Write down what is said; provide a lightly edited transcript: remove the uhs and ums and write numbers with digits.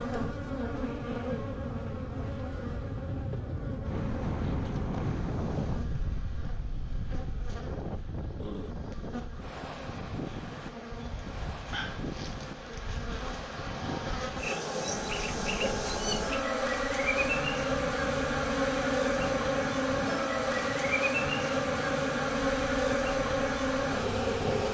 (no speech)